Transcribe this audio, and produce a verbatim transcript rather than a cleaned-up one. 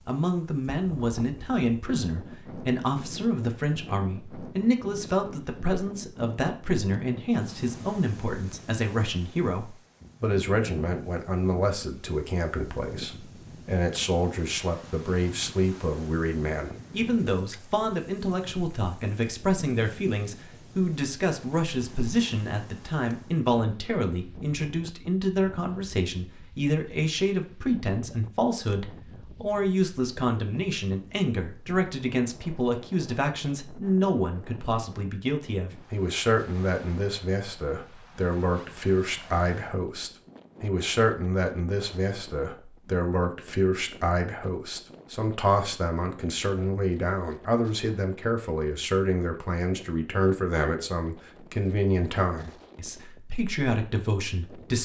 Among the men was an Italian prisoner, an officer of the French army, and Nicholas felt that the presence of that prisoner enhanced his own importance as a Russian hero. But his regiment went unmolested to a camping place, and its soldiers slept the brave sleep of a wearied man. Even those fond of intellectual talk and of expressing their feelings, who discussed Russia's position at the time, involuntarily introduced into their conversation either a shade of pretense and falsehood, or useless condemnation and anger directed against people accused of actions no one could possibly be guilty of. He was certain that in this vista there lurked fierce-eyed host. He was certain that in this vista there lurked fierce-eyed host. Some tossed them unconcernedly down. Others hid them carefully, asserting their plans to return for them at some convenient time. Patriotic devotion,